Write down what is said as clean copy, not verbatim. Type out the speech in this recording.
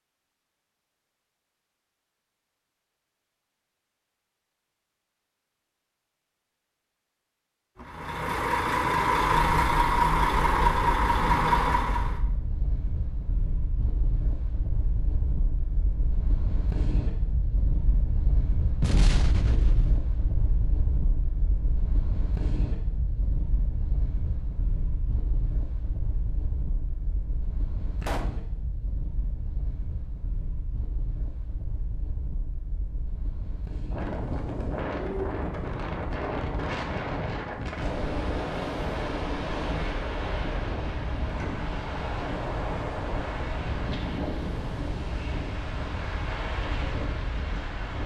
(no speech)